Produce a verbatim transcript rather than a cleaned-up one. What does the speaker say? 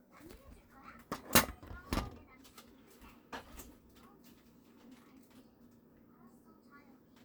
(no speech)